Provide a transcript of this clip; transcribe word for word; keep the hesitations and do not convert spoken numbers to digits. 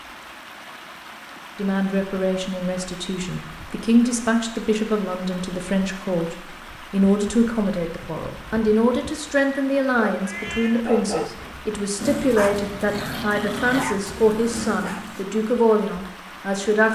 Demand reparation and restitution. The king dispatched the Bishop of London to the French court in order to accommodate the quarrel, and in order to strengthen the alliance between the princes, it was stipulated that either Francis or his son, the Duke of Orleans, as should